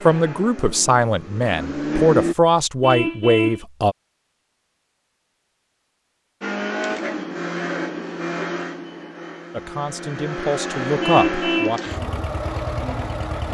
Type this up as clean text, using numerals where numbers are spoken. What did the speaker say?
From the group of silent men poured a frost-white wave up. A constant impulse to look up,